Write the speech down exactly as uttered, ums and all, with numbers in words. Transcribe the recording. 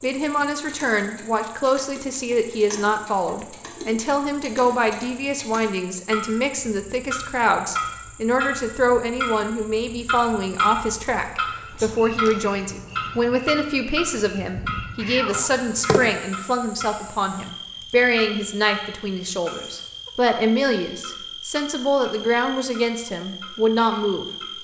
Bid him on his return watch closely to see that he is not followed, and tell him to go by devious windings and to mix in the thickest crowds, in order to throw any one who may be following off his track before he rejoins you. When within a few paces of him, he gave a sudden spring and flung himself upon him, burying his knife between his shoulders. But Emilius, sensible that the ground was against him, would not move.